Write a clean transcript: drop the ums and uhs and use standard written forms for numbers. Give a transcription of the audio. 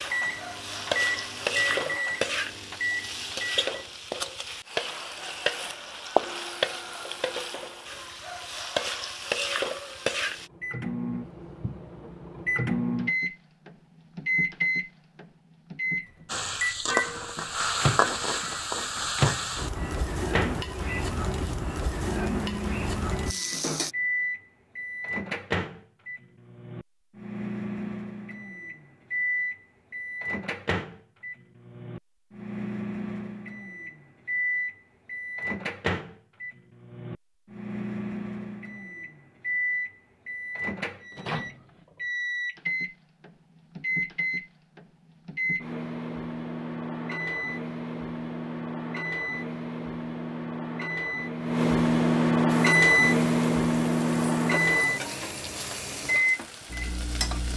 (no speech)